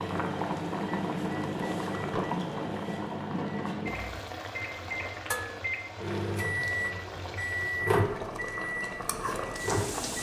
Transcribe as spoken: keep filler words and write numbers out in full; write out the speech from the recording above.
(no speech)